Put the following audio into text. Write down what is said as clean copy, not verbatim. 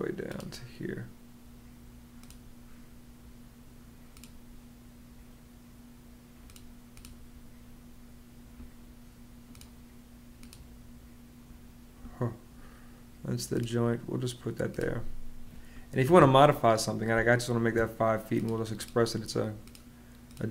way down to here. That's the joint. We'll just put that there. And if you want to modify something, like I just want to make that 5 feet, and we'll just express it. It's a